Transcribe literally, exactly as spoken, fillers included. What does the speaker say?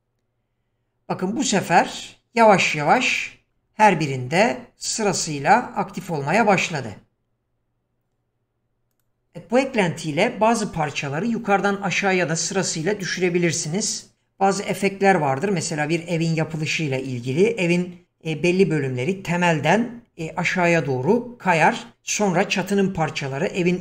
Bakın bu sefer yavaş yavaş her birinde sırasıyla aktif olmaya başladı. Evet, bu eklentiyle bazı parçaları yukarıdan aşağıya da sırasıyla düşürebilirsiniz. Bazı efektler vardır. Mesela bir evin yapılışıyla ilgili evin e, belli bölümleri temelden e, aşağıya doğru kayar. Sonra çatının parçaları evin